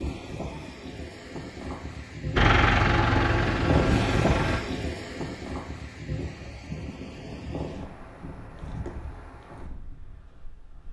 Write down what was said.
(no speech)